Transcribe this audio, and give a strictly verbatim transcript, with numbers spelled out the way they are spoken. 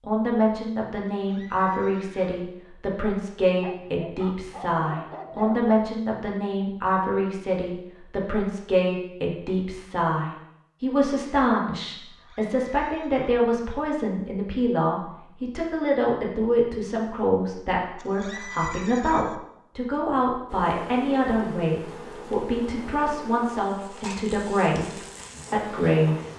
On the mention of the name Ivory City, the prince gave a deep sigh. On the mention of the name Ivory City, the prince gave a deep sigh. He was astonished, and suspecting that there was poison in the pilaw, he took a little and threw it to some crows that were hopping about. To go out by any other way would be to thrust oneself into the grave. At grave,